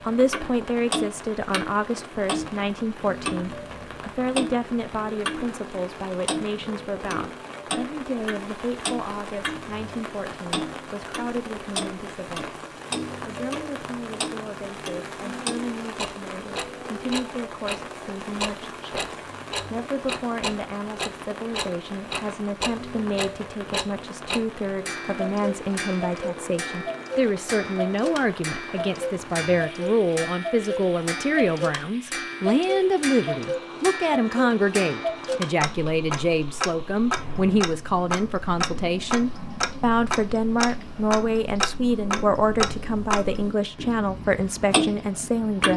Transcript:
On this point there existed, on August 1st, 1914, a fairly definite body of principles by which nations were bound. Every day of the fateful August 1914 was crowded with momentous events. The German return of war bases and German naval commanders continued their course of sinking merchant ships. Never before in the annals of civilization has an attempt been made to take as much as 2/3 of a man's income by taxation. There is certainly no argument against this barbaric rule on physical or material grounds. Land of liberty, look at 'em congregate, ejaculated Jabe Slocum when he was called in for consultation. Bound for Denmark, Norway, and Sweden were ordered to come by the English Channel for inspection and sailing dress.